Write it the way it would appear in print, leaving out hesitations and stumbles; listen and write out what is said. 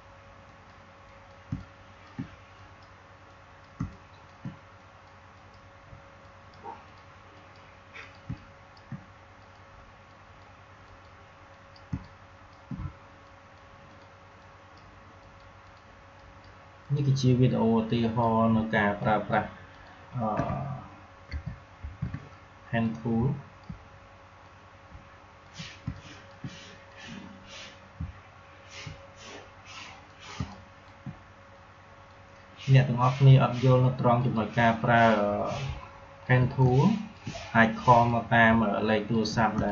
นี่คือชีวิตโอตีฮอนการปราบแฮนด์ทูลเนี่ยตัวออกนี่อัดโยนตรองจุดหน่อยการปราบแฮนด์ทูลไอคอนมาตามอะไรตัวซ้ำได้